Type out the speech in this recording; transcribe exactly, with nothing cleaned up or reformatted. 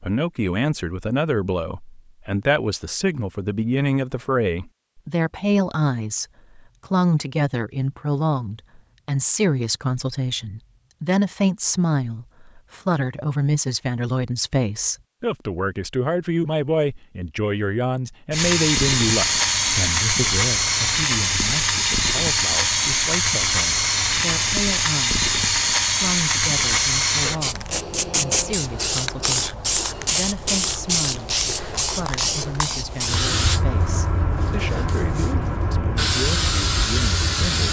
Pinocchio answered with another blow, and that was the signal for the beginning of the fray. Their pale eyes clung together in prolonged and serious consultation. Then a faint smile fluttered over Missus van der Luyden's face. "If the work is too hard for you, my boy, enjoy your yawns, and may they bring you luck." And with a breath, a hideous mastiff of cauliflower with white sauce on. Their pale eyes clung together in prolonged and serious consultation. Then a faint smile fluttered over Missus van der Luyden's face. "The shark very good," smiled the girl, beginning with a simple